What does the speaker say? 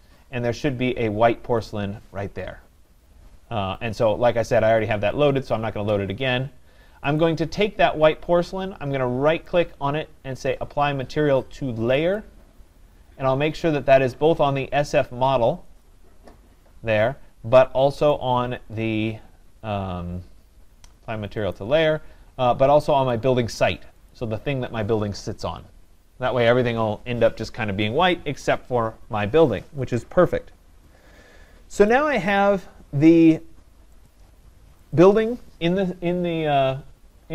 and there should be a white porcelain right there. And so, like I said, I already have that loaded, so I'm not going to load it again. I'm going to take that white porcelain, I'm going to right-click on it and say Apply Material to Layer, and I'll make sure that that is both on the SF model there, but also on the Apply Material to Layer, but also on my building site, so the thing that my building sits on. That way everything will end up just kind of being white except for my building, which is perfect. So now I have the building in the